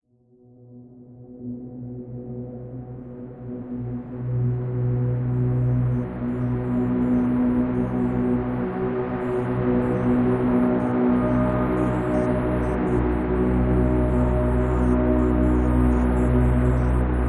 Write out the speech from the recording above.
(no speech)